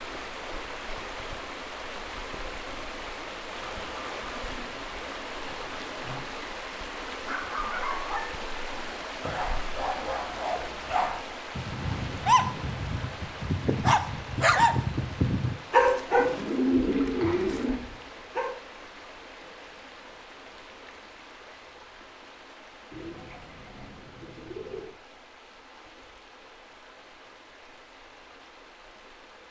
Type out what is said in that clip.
(no speech)